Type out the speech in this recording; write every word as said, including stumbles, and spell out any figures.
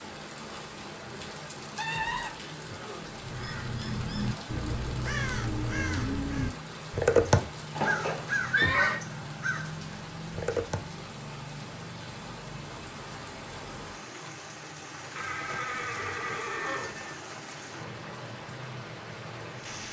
(no speech)